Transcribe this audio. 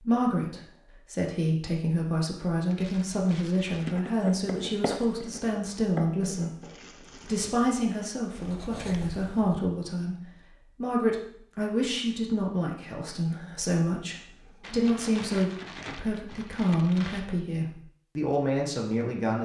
"Margaret," said he, taking her by surprise and getting a sudden position of her hands so that she was forced to stand still and listen, despising herself for the cluttering at her heart all the time. "Margaret, I wish you did not like Helston so much. It did not seem so perfectly calm and happy here." The old man so nearly got